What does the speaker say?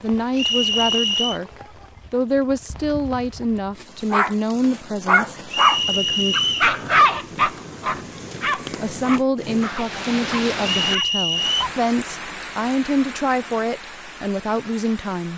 The night was rather dark, though there was still light enough to make known the presence of a assembled in the proximity of the hotel. "Thence I intend to try for it, and without losing time."